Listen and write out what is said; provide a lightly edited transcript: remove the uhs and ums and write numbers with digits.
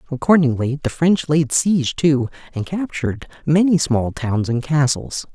Accordingly, the French laid siege to and captured many small towns and castles.